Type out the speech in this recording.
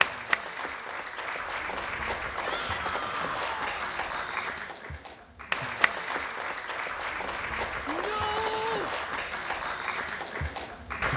(no speech)